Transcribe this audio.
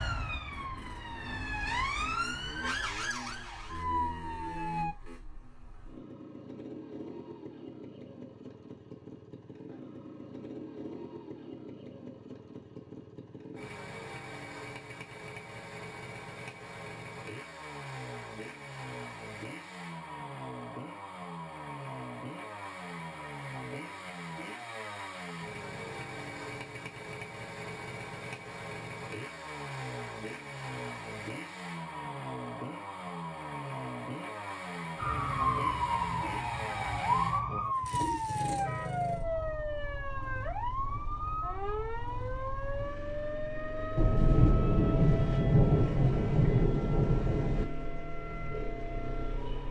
(no speech)